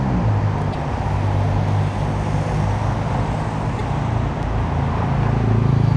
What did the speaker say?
(no speech)